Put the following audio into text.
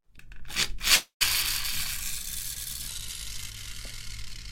(no speech)